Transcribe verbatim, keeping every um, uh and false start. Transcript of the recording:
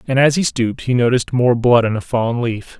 and as he stooped he noticed more blood on a fallen leaf.